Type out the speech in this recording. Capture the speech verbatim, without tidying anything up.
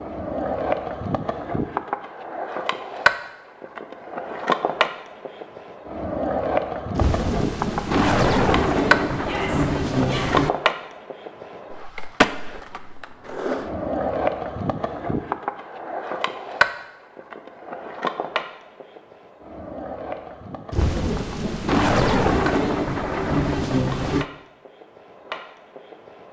(no speech)